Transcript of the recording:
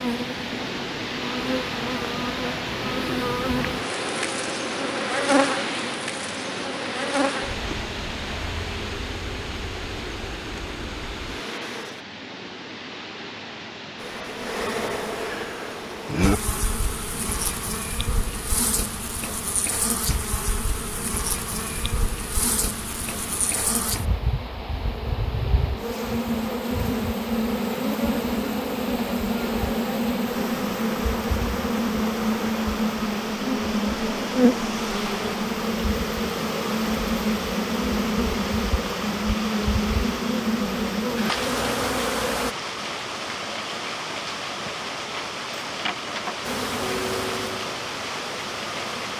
(no speech)